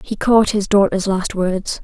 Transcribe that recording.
He caught his daughter's last words.